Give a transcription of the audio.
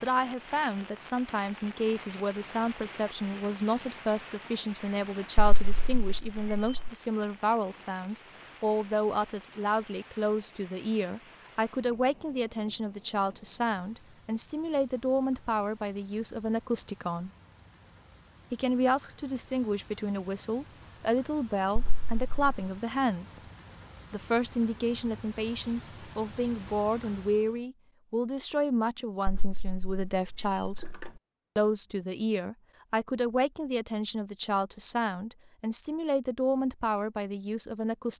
But I have found that sometimes in cases where the sound perception was not at first sufficient to enable the child to distinguish even the most dissimilar vowel sounds, although uttered loudly close to the ear, I could awaken the attention of the child to sound, and stimulate the dormant power by the use of an Acousticon. He can be asked to distinguish between a whistle, a little bell, and the clapping of the hands. The first indication of impatience, of being bored and weary, will destroy much of one's influence with a deaf child. Close to the ear, I could awaken the attention of the child to sound, and stimulate the dormant power by the use of an Acousticon.